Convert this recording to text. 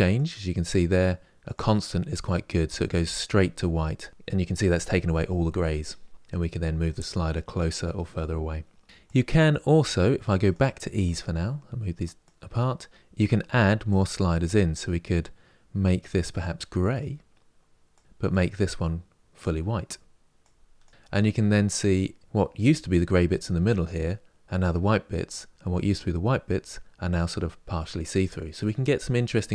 change, as you can see there, a constant is quite good, so it goes straight to white. And you can see that's taken away all the greys. And we can then move the slider closer or further away. You can also, if I go back to ease for now, and move these apart, you can add more sliders in. So we could make this perhaps grey, but make this one fully white. And you can then see what used to be the grey bits in the middle here are now the white bits, and what used to be the white bits are now sort of partially see-through. So we can get some interesting